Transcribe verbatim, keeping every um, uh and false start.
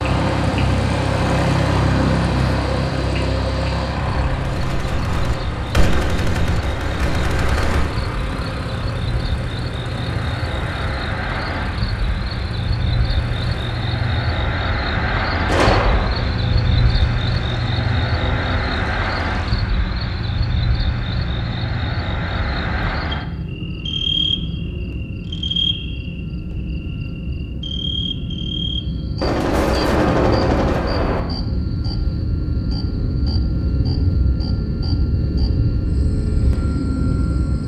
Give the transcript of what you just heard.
(no speech)